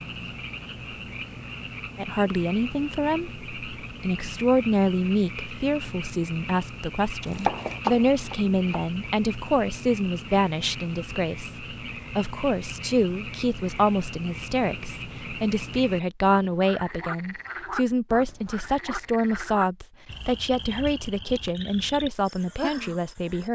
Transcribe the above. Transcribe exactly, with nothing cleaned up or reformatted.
Yet hardly anything for 'em? An extraordinarily meek, fearful Susan asked the question. The nurse came in then, and of course Susan was banished in disgrace. Of course, too, Keith was almost in hysterics, and his fever had gone away up again. Susan burst into such a storm of sobs that she had to hurry to the kitchen and shut herself in the pantry lest they be heard.